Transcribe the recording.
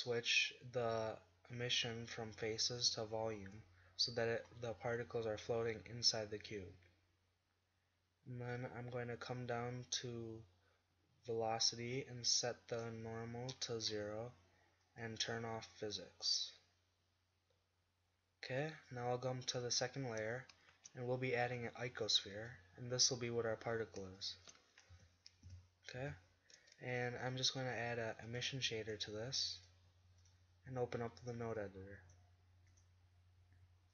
switch the emission from phases to volume so that the particles are floating inside the cube. And then I'm going to come down to velocity and set the normal to 0 and turn off physics. Okay, now I'll come to the second layer and we'll be adding an icosphere, and this will be what our particle is. Okay, and I'm just going to add an emission shader to this and open up the node editor.